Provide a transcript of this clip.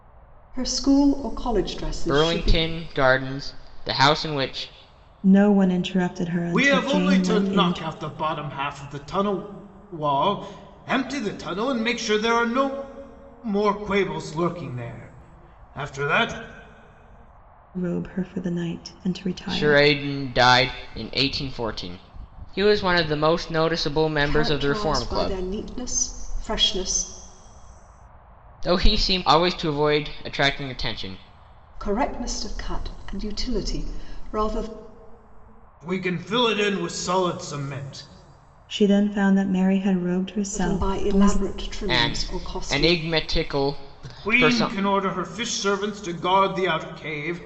Her school or college dresses. Burlington Gardens, the house in which... No one interrupted her. We have only to knock out the bottom half of the tunnel wall, empty the tunnel, and make sure there are no more Quabos lurking there. After that... robe her for the night and to retire. Sir Aidan died in 1814. He was one of the most noticeable members of the Reform Club. By their neatness, freshness. Though he seemed always to avoid attracting attention. Correctness of cut and utility, rather... We can fill it in with solid cement. She then found that Mary had robed herself by elaborate trimmings or costumes. Enigmatical Queen can order her fish servants to guard the outer cave,